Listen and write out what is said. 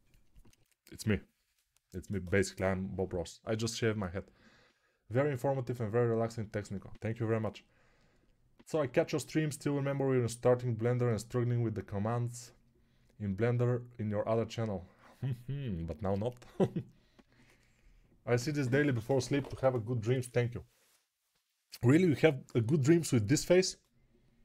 It's me. It's me, basically. I'm Bob Ross. I just shaved my head. Very informative and very relaxing technical. Thank you very much. So I catch your stream, still remember when you're starting Blender and struggling with the commands in Blender in your other channel. But now not. I see this daily before sleep to have a good dreams. Thank you. Really, you have a good dreams with this face?